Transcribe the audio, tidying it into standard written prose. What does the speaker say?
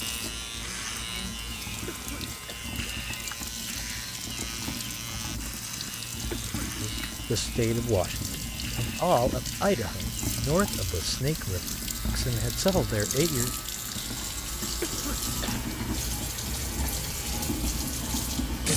The state of Washington, and all of Idaho, north of the Snake River. Oxen had settled there 8 years.